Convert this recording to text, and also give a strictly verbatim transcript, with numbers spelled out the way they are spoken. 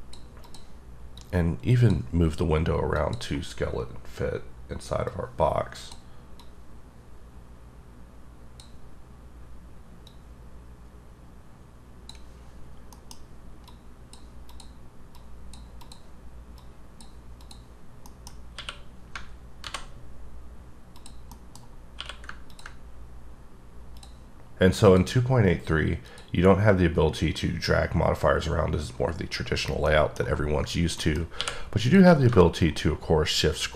and even move the window around to scale it and fit inside of our box. And so in two point eight three, you don't have the ability to drag modifiers around. This is more of the traditional layout that everyone's used to, but you do have the ability to, of course, shift